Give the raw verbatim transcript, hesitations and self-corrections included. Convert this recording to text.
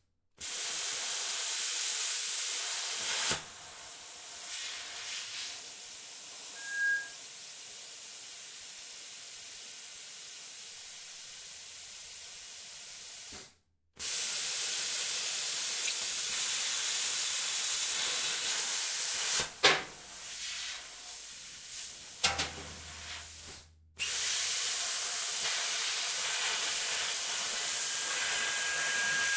(no speech)